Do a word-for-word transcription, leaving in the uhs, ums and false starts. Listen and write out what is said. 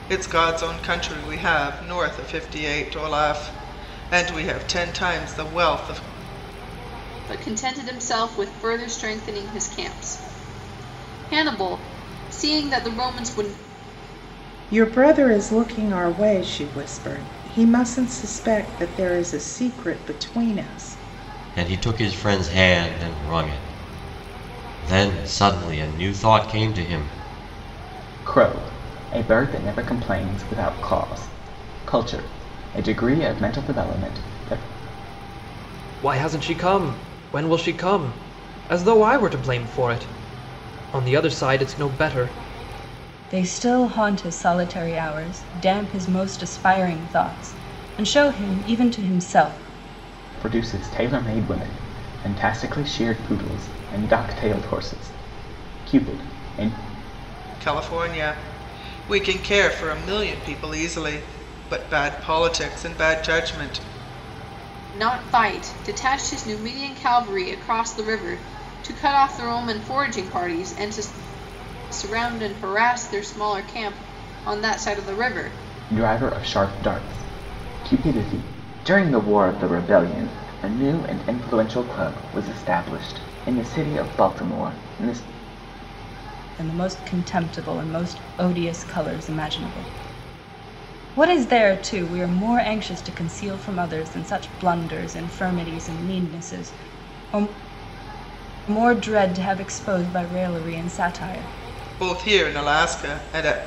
It's God's own country we have north of fifty-eight, Olaf, and we have ten times the wealth of... but contented himself with further strengthening his camps. Hannibal, seeing that the Romans would... Your brother is looking our way, she whispered. He mustn't suspect that there is a secret between us. And he took his friend's hand and wrung it. Then, suddenly, a new thought came to him. Crow, a bird that never complains without claws. Culture, a degree of mental development that... Why hasn't she come? When will she come? As though I were to blame for it. On the other side, it's no better. They still haunt his solitary hours, damp his most aspiring thoughts, and show him, even to himself, produces tailor-made women, fantastically sheared poodles, and dock-tailed horses. Cupid, in California. We can care for a million people easily, but bad politics and bad judgment. Not fight, detached his Numidian cavalry across the river to cut off the Roman foraging parties and to surround and harass their smaller camp on that side of the river. Driver of sharp darts. Cupidity. During the War of the Rebellion, a new and influential club was established in the city of Baltimore. In, this in the most contemptible and most odious colors imaginable. What is there, too, we are more anxious to conceal from others than such blunders, infirmities, and meannesses, or more dread to have exposed by raillery and satire? Both here in Alaska and at